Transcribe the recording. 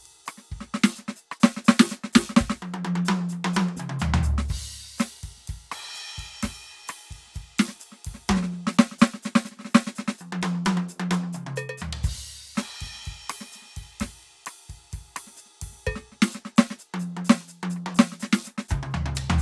(no speech)